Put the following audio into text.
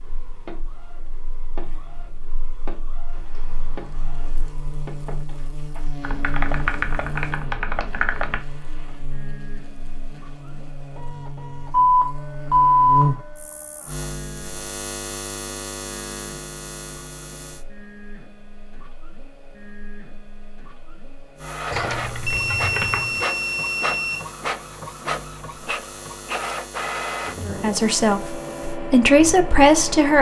As herself, and Teresa pressed to her